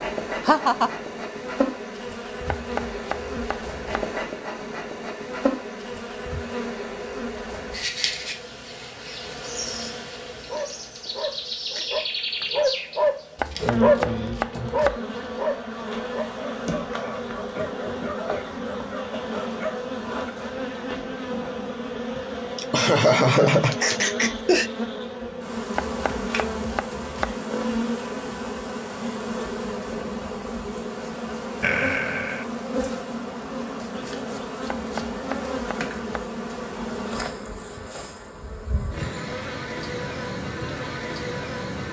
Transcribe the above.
Ha ha ha.